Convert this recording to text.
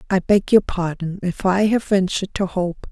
I beg your pardon if I have ventured to hope